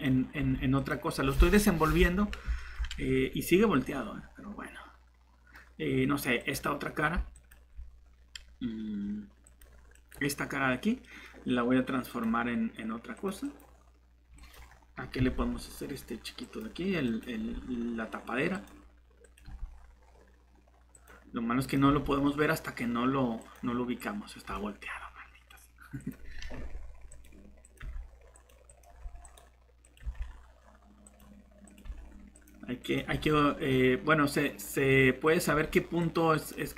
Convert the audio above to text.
en otra cosa. Lo estoy desenvolviendo y sigue volteado, pero bueno. No sé, esta otra cara. Esta cara de aquí la voy a transformar en otra cosa. ¿A qué le podemos hacer este chiquito de aquí? La tapadera. Lo malo es que no lo podemos ver hasta que no lo ubicamos. Está volteado, malditas. Hay que bueno, se puede saber qué punto es